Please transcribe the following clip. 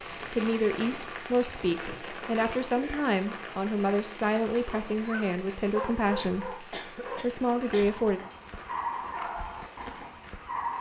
could neither eat nor speak, and after some time, on her mother's silently pressing her hand with tender compassion, her small degree of fortitude